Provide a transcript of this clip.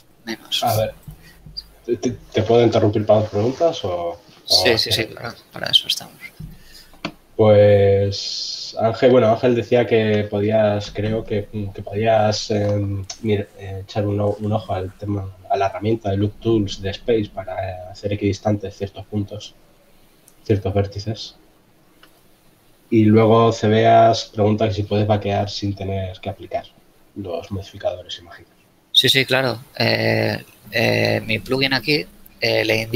menos. A ver, ¿te puedo interrumpir para las preguntas o...? Sí, para eso estamos. Pues Ángel decía que podías, creo que podías echar un ojo al tema, a la herramienta de Loop Tools de Space para hacer equidistantes ciertos puntos, ciertos vértices. Y luego Cebeas pregunta que si puedes vaquear sin tener que aplicar los modificadores, imagino. Sí, claro. Mi plugin aquí le indica